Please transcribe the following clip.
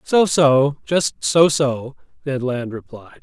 So-so, just so-so, Ned Land replied.